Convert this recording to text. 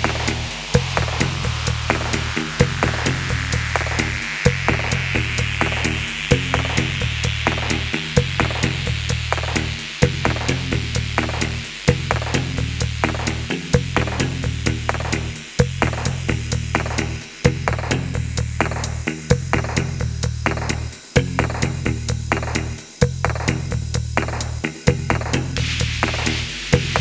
(no speech)